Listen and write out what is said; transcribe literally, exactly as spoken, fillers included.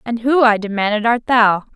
And who, I demanded, art thou?